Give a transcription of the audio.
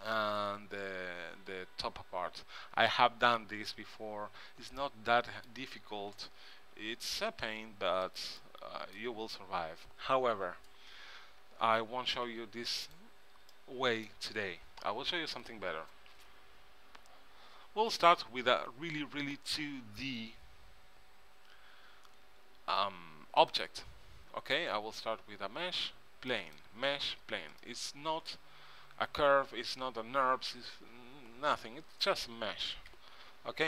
and the top part. I have done this before. It's not that difficult. It's a pain, but you will survive. However, I won't show you this way today. I will show you something better. We'll start with a really 2D object. Okay, I will start with a mesh plane. It's not a curve, it's not a NURBS, it's nothing, it's just mesh. Okay,